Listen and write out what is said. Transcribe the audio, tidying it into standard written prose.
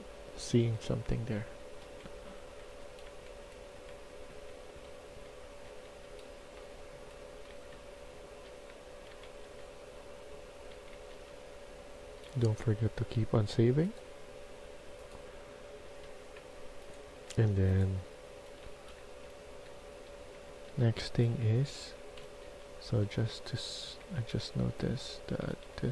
seeing something there. Don't forget to keep on saving. And then next thing is, so I just noticed that this